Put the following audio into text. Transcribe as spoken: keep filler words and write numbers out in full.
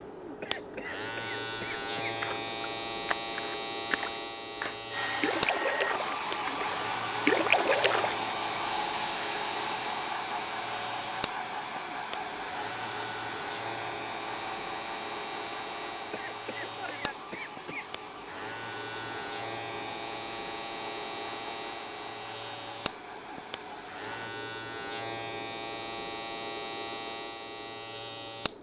(no speech)